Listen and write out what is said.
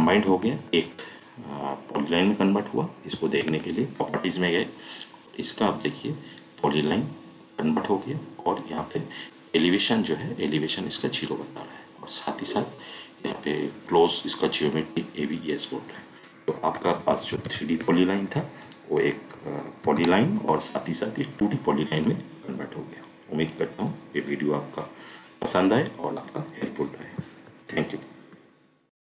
Combined हो गया, एक पॉलीलाइन में कन्वर्ट हुआ। इसको देखने के लिए प्रॉपर्टीज़ में गए, इसका आप देखिए पॉलीलाइन कन्वर्ट हो गया और यहाँ पे एलिवेशन जो है, एलिवेशन इसका 0 बता रहा है और साथ ही साथ यहाँ पे क्लोज इसका जियोमेट्री ABES बोल रहा है। तो आपका पास जो 3D पॉलीलाइन था वो एक पॉलीलाइन और साथ ही साथ 2D पॉलीलाइन में कन्वर्ट हो गया। उम्मीद करता हूँ ये वीडियो आपका पसंद आए और आपका हेल्पफुल रहे। Thank you.